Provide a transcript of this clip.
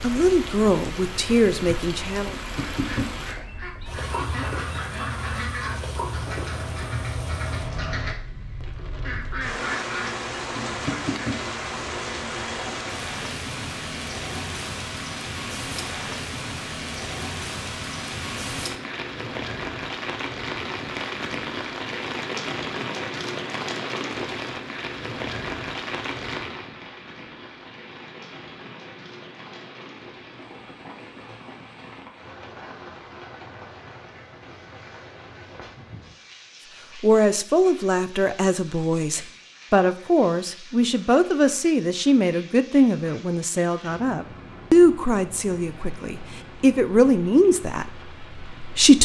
A little girl with tears making channel. Were as full of laughter as a boy's. But of course, we should both of us see that she made a good thing of it when the sail got up. "Do," cried Celia quickly, "if it really means that." She